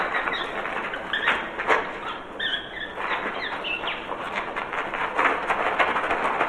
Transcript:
(no speech)